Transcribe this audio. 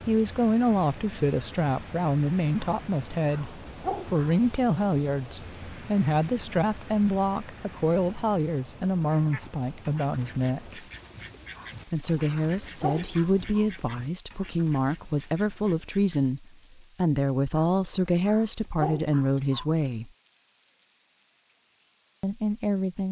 He was going aloft to fit a strap round the main topmast head for ringtail halyards, and had the strap and block, a coil of halyards, and a marlinspike about his neck. And Sir Gaheris said he would be advised, for King Mark was ever full of treason. And therewithal Sir Gaheris departed and rode his way. In everything